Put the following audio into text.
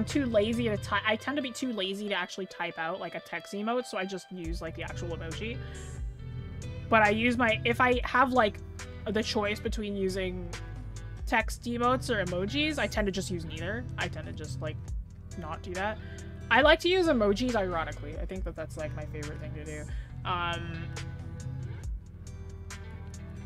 too lazy to type. I tend to be too lazy to actually type out like a text emote, so I just use like the actual emoji. But I use if I have like the choice between using text emotes or emojis, I tend to just use neither. I tend to just like not do that. I like to use emojis ironically. I think that that's like my favorite thing to do.